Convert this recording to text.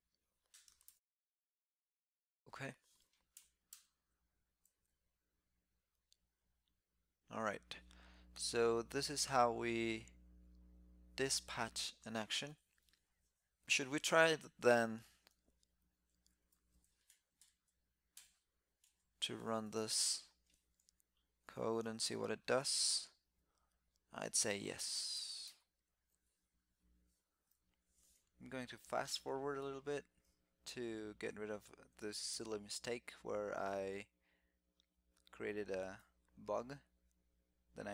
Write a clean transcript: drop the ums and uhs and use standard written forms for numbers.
Okay. Alright, so this is how we dispatch an action. Should we try then to run this code and see what it does? I'd say yes. I'm going to fast forward a little bit to get rid of this silly mistake where I created a bug.